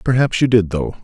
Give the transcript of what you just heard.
Perhaps you did, though.